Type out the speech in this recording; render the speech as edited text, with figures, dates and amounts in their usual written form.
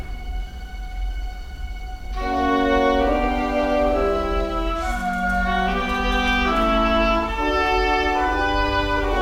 (no speech)